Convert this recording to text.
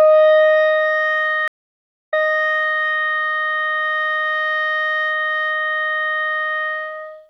(no speech)